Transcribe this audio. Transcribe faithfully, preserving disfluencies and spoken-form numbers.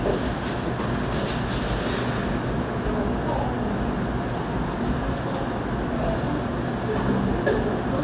(no speech)